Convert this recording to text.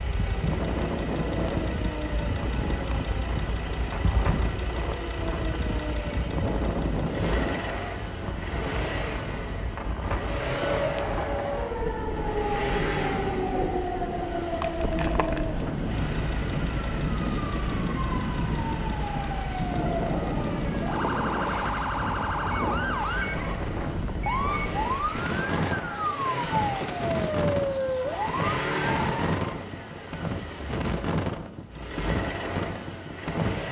(no speech)